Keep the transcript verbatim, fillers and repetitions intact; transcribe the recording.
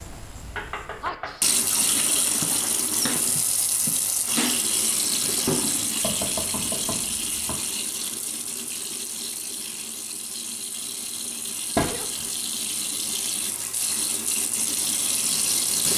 (no speech)